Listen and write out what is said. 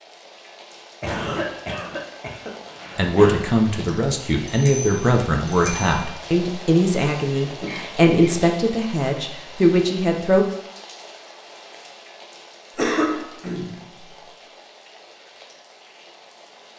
and were to come to the rescue, any of their brethren were attacked. In his agony, and inspected the hedge through which he had thrown.